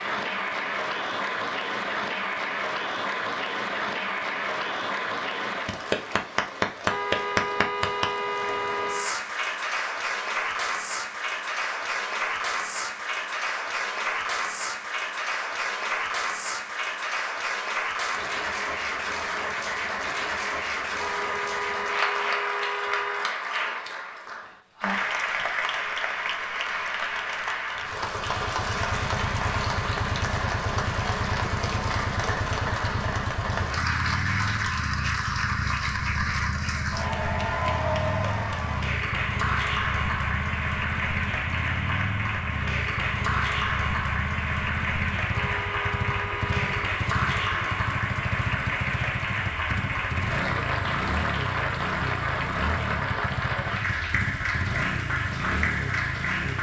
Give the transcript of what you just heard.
(no speech)